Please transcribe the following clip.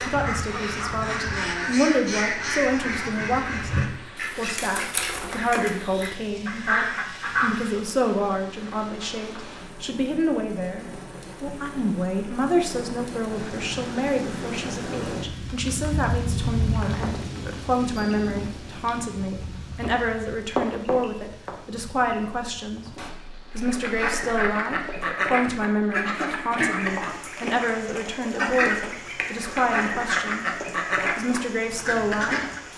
Button stickers his father and wondered what so interesting a walking stick, or staff, it could hardly be called a cane, in fact, and because it was so large and oddly shaped, should be hidden away there. Well, I'm Wade. Mother says no girl of hers shall marry before she's of age, and she says that means 21, and it clung to my memory, it haunted me, and ever as it returned it bore with it the disquieting questions. Is Mr. Graves still alive? It clung to my memory, it haunted me, and ever as it returned it bore with it the disquieting question. Is Mr. Graves still alive?